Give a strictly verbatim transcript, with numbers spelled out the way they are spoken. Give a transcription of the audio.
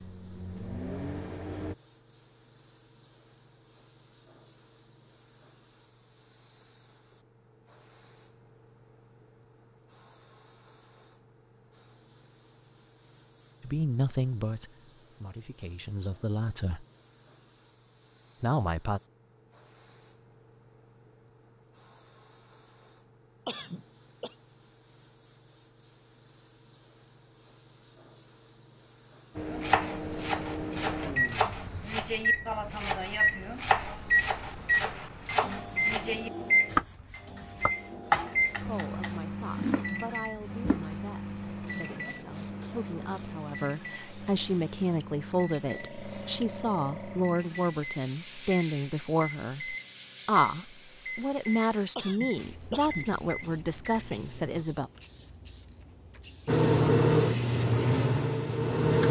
to be nothing but modifications of the latter. Now my path Gece salatamı da yapıyor. Gece full of my thoughts, but I'll do my best, said Isabel, looking up, however. As she mechanically folded it, she saw Lord Warburton standing before her. Ah, what it matters to me, that's not what we're discussing, said Isabel.